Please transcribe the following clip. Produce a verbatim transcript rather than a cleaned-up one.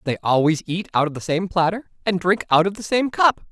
They always eat out of the same platter and drink out of the same cup.